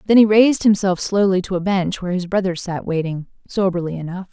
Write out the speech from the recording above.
Then he raised himself slowly to a bench where his brothers sat waiting, soberly enough.